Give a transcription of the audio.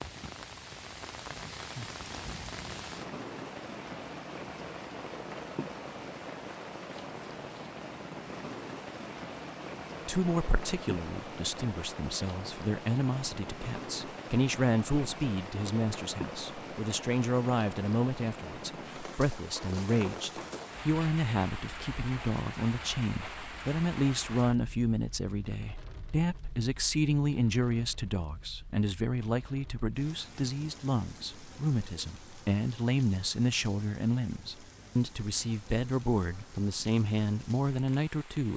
Two more particularly distinguished themselves for their animosity to cats. Caniche ran full speed to his master's house, where the stranger arrived in a moment afterwards, breathless and enraged. "You are in the habit of keeping your dog on the chain. Let him at least run a few minutes every day. Damp is exceedingly injurious to dogs, and is very likely to produce diseased lungs, rheumatism, and lameness in the shoulder and limbs, and to receive bed or board from the same hand more than a night or two